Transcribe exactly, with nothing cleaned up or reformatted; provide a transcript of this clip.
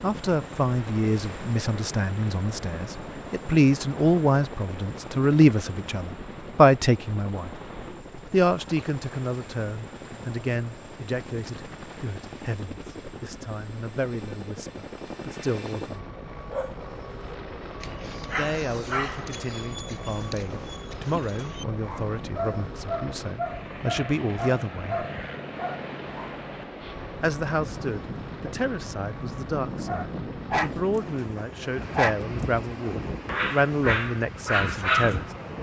After five years of misunderstandings on the stairs, it pleased an all-wise Providence to relieve us of each other by taking my wife. The Archdeacon took another turn, and again ejaculated, "Good heavens!" this time in a very low whisper, but still audible. Today I was all for continuing to be farm bailiff. Tomorrow, on the authority of Robinson Crusoe, I should be all the other way. As the house stood, the terrace side was the dark side. The broad moonlight showed fair on the gravel walk that ran along the next sides of the terrace.